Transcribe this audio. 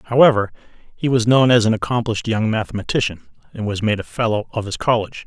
However, he was known as an accomplished young mathematician and was made a fellow of his college.